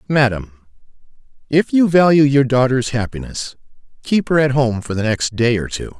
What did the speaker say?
Madam, if you value your daughter's happiness, keep her at home for the next day or two.